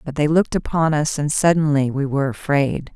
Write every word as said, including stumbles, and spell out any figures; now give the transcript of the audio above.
but they looked upon us and suddenly we were afraid.